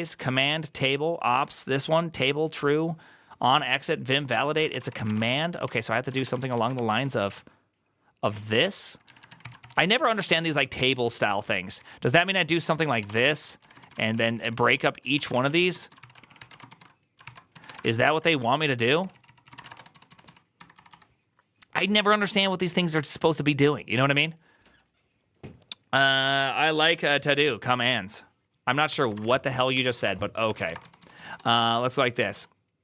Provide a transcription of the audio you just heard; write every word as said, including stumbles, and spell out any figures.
Command table ops. This one, table true on exit vim validate. It's a command. Okay, so I have to do something along the lines of of this. I never understand these like table style things. Does that mean I do something like this and then break up each one of these? Is that what they want me to do? I never understand what these things are supposed to be doing. You know what I mean? Uh, I like uh, to do commands. I'm not sure what the hell you just said, but okay. Uh, let's go like this.